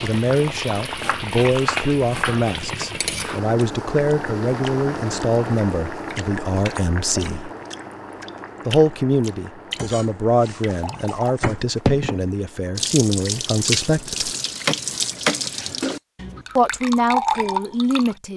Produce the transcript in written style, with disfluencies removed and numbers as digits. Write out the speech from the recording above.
With a merry shout, the boys threw off their masks, and I was declared a regularly installed member of the RMC. The whole community was on the broad grin, and our participation in the affair seemingly unsuspected. What we now call limited